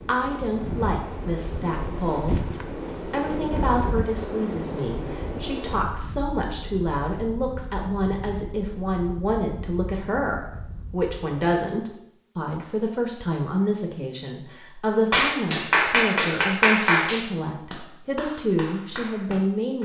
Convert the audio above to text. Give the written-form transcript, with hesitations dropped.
I don't like Miss Stackpole. Everything about her displeases me. She talks so much too loud, and looks at one as if one wanted to look at her, which one doesn't." For the first time on this occasion of the finite character of Benty's intellect. Hitherto she had been mainly